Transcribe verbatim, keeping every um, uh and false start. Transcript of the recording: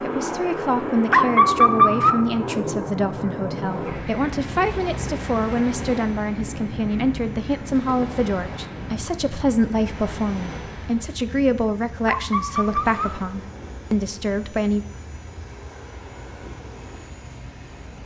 It was three o'clock when the carriage drove away from the entrance of the Dolphin Hotel. It wanted five minutes to four when Mister Dunbar and his companion entered the handsome hall of the George. "I've such a pleasant life before me, and such agreeable recollections to look back upon, undisturbed by any